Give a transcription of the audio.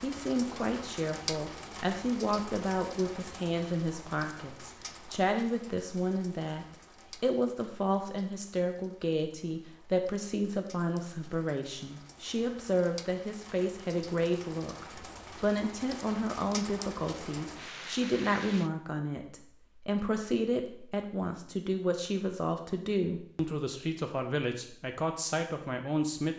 He seemed quite cheerful as he walked about with his hands in his pockets, chatting with this one and that. It was the false and hysterical gaiety that precedes a final separation. She observed that his face had a grave look, but intent on her own difficulties, she did not remark on it, and proceeded at once to do what she resolved to do. Through the streets of our village, I caught sight of my own smith